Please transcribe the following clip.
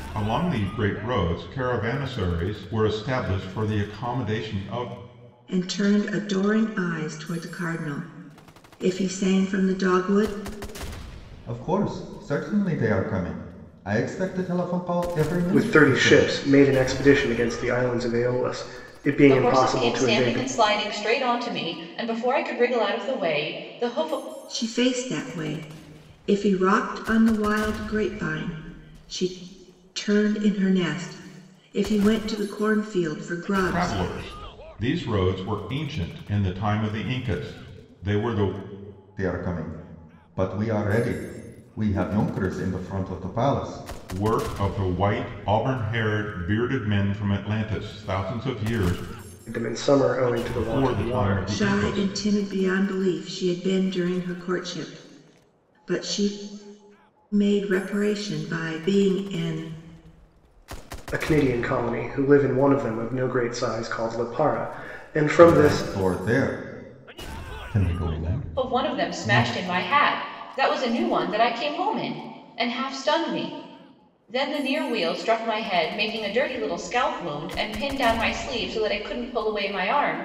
Along these great roads, caravansaries were established for the accommodation of, and turned adoring eyes toward the cardinal. If he sang from the dogwood? Of course, certainly they are coming. I expect a telephone call every minute. With 30 ships, made an expedition against the islands of Aeolus, it being impossible to invade. The horses came stamping and sliding straight onto me, and before I could wriggle out of the way, the hoof of... She faced that way. If he rocked on the wild grapevine, she turned in her nest. If he went to the cornfield for grubs... Travelers. These roads were ancient in the time of the Incas. They were the... They are coming. But we are ready. We have Junkers in the front of the palace. Work of the white, auburn-haired, bearded men from Atlantis, thousands of years them in summer owing to the want of water. Shy and timid beyond belief she had been during her courtship. But she made reparation by being in a Canadian colony who live in one of them of no great size called Lipara, and from this... Or there. Can we go in there? But one of them smashed in my hat. That was a new one that I came home in, and half stunned me. Then the near wheel struck my head, making a dirty little scalp wound, and pinned down my sleeve so that I couldn't pull away my arm.